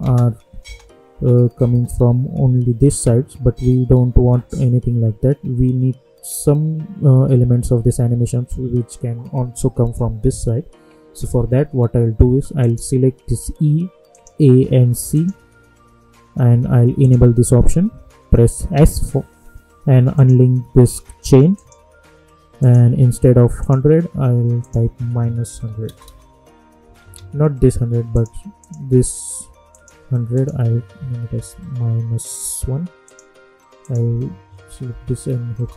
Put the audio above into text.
are coming from only this sides, but we don't want anything like that. We need some elements of this animation which can also come from this side. So for that, what I'll do is I'll select this E, A and C, and I'll enable this option, press S and unlink this chain, and instead of 100 I'll type -100, not this 100 but this 100. I'll name it as -1. I'll select this and hit